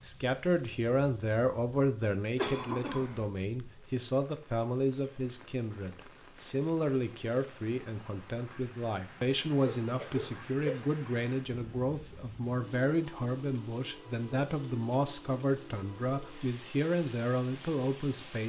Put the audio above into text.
Scattered here and there over their naked little domain, he saw the families of his kindred, similarly carefree and content with life. Cultivation was enough to secure a good drainage and a growth of more varied herb and bush than that of the moss-covered tundra, with here and there a little open space